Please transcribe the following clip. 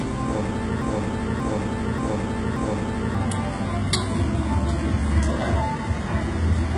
(no speech)